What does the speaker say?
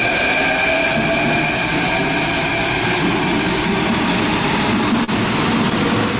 (no speech)